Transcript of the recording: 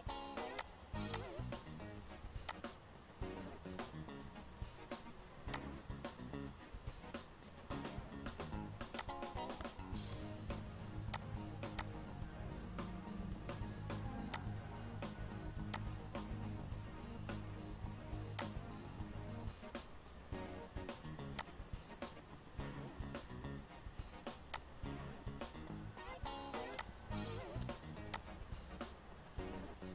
(no speech)